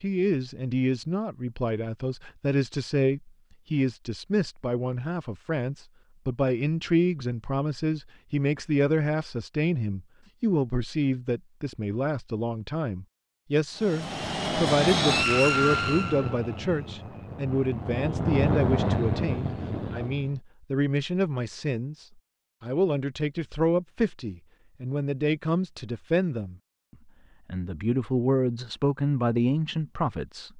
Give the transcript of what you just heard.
"He is, and he is not," replied Athos. "That is to say, he is dismissed by one half of France, but by intrigues and promises he makes the other half sustain him. You will perceive that this may last a long time." "Yes, sir, provided this war were approved of by the Church, and would advance the end I wish to attain, I mean the remission of my sins. I will undertake to throw up 50, and when the day comes, to defend them." And the beautiful words spoken by the ancient prophets